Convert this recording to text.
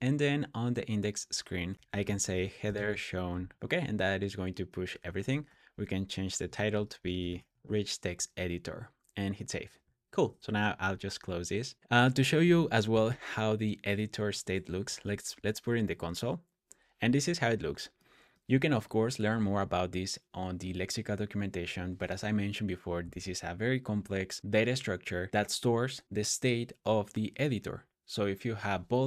And then on the index screen, I can say header shown. Okay, and that is going to push everything. We can change the title to be Rich Text Editor and hit save. Cool. So now I'll just close this. To show you as well how the editor state looks, let's put in the console. And this is how it looks. You can, of course, learn more about this on the lexical documentation, but as I mentioned before, this is a very complex data structure that stores the state of the editor. So if you have bold